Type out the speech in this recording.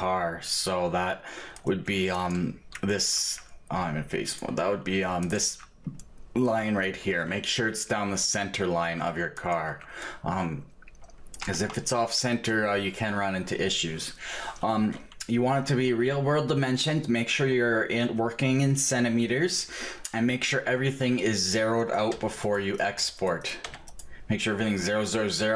car. So that would be this. I'm in face mode. That would be this line right here. Make sure it's down the center line of your car, because if it's off center, you can run into issues. You want it to be real world dimensions. Make sure you're working in centimeters, and make sure everything is zeroed out before you export. Make sure everything's 000.